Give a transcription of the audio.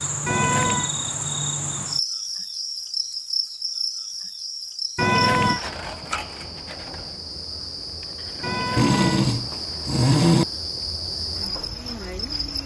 (no speech)